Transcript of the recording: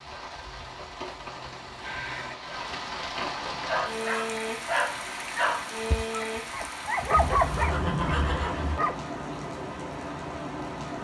(no speech)